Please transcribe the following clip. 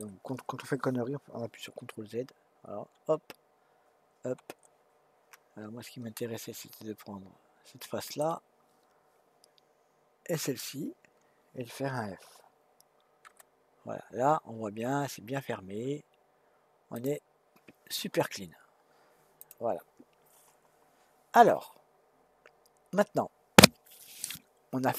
Donc quand on fait connerie, on appuie sur CTRL Z. Alors hop, hop. Alors moi ce qui m'intéressait c'était de prendre cette face là et celle-ci et de faire un F. Voilà, là on voit bien, c'est bien fermé. On est super clean. Voilà. Alors, maintenant, on a